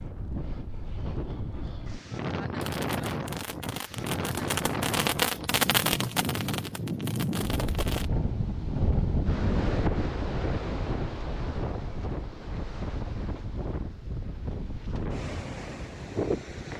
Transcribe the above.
(no speech)